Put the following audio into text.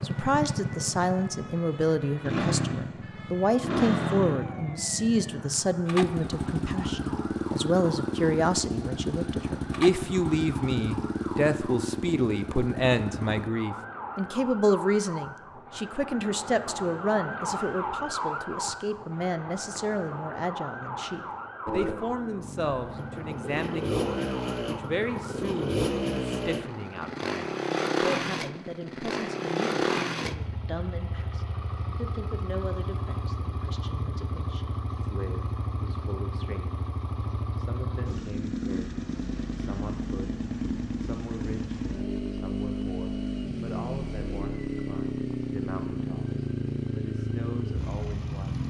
Surprised at the silence and immobility of her customer, the wife came forward and was seized with a sudden movement of compassion, as well as of curiosity when she looked at her. "If you leave me, death will speedily put an end to my grief." Incapable of reasoning, she quickened her steps to a run as if it were possible to escape a man necessarily more agile than she. They formed themselves into an examining order, which very soon was stiffening out of them. It happened that in presence of a meeting, dumb and passive, he could think of no other defense than Christian resignation. His life was full of strangers. Some of them came first, some on foot, some were rich, some were poor, but all of them wanted to climb the mountain tops, where the snows are always white.